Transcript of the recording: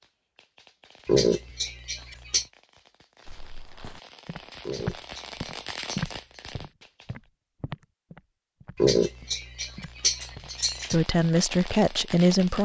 To attend Mr. Ketch in his